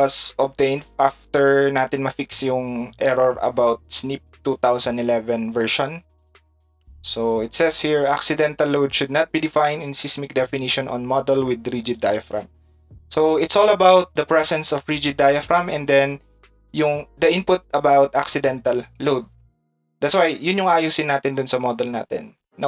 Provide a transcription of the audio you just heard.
was obtained after natin ma-fix yung error about SNIP 2011 version. So it says here, accidental load should not be defined in seismic definition on model with rigid diaphragm. So it's all about the presence of rigid diaphragm and then the input about accidental load. That's why yun yung ayusin natin dun sa model natin.